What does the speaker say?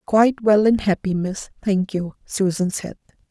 "Quite well and happy, miss, thank you," Susan said.